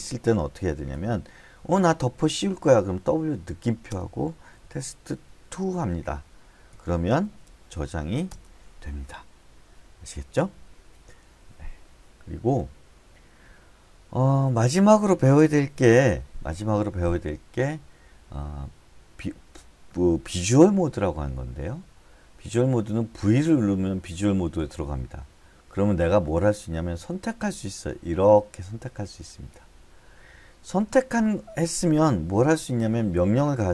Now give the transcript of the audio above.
있을 때는 어떻게 해야 되냐면 나 덮어 씌울 거야. 그럼 W 느낌표하고 테스트 2 합니다. 그러면 저장이 됩니다. 아시겠죠? 네. 그리고 마지막으로 배워야 될 게 비주얼 모드라고 하는 건데요. 비주얼 모드는 V를 누르면 비주얼 모드에 들어갑니다. 그러면 내가 뭘 할 수 있냐면 선택할 수 있어요. 이렇게 선택할 수 있습니다. 했으면 뭘 할 수 있냐면 명령을